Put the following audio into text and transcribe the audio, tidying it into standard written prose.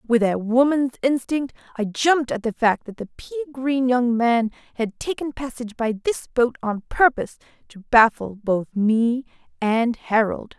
With a woman's instinct, I jumped at the fact that the pea-green young man had taken passage by this boat on purpose to baffle both me and Harold.